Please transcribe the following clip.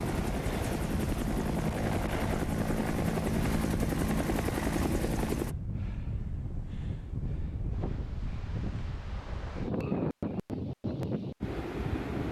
(no speech)